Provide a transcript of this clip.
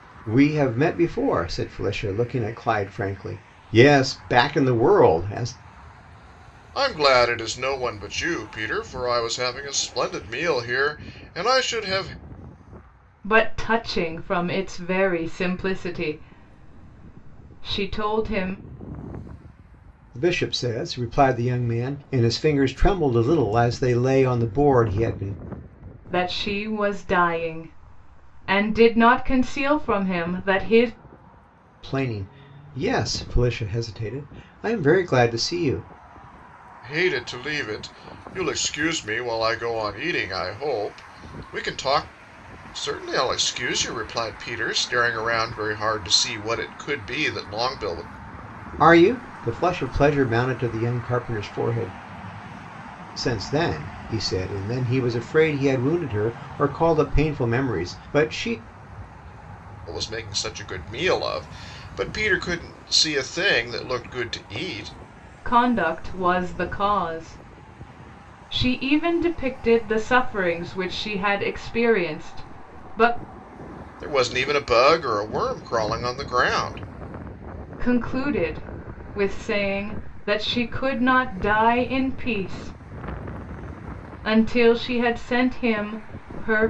"We have met before," said Felicia, looking at Clyde frankly. "Yes, back in the world as..." "I'm glad it is no one but you, Peter, for I was having a splendid meal here, and I should have..." "But touching from its very simplicity." She told him. "The bishop says," replied the young man, and his fingers trembled a little as they lay on the board he had been... "that she was dying, and did not conceal from him that his..." "Plaining. Yes," Felicia hesitated. "I am very glad to see you." "Hated to leave it. You'll excuse me while I go on eating, I hope. We can talk..." "Certainly I'll excuse you," replied Peter, staring around very hard to see what it could be that Longbill would... "Are you?" The flush of pleasure mounted to the young carpenter's forehead. "Since then," he said, and then he was afraid he had wounded her or called up painful memories. But she... was making such a good meal of, but Peter couldn't see a thing that looked good to eat. Conduct was the cause. She even depicted the sufferings which she had experienced, but... there wasn't even a bug or a worm crawling on the ground. Concluded with saying that she could not die in peace until she had sent him her